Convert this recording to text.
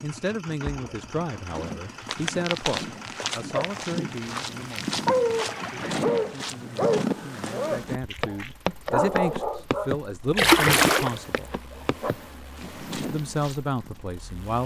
Instead of mingling with his tribe, however, he sat apart, a solitary being in the moment, keeping an attitude, as if anxious to fill as little space as possible. They themselves about the place in wild